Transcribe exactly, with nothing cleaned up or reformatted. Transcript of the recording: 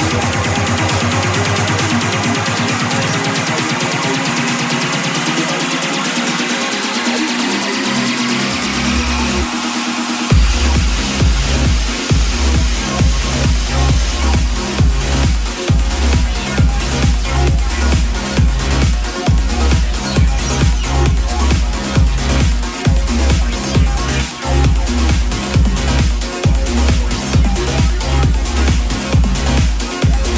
(no speech)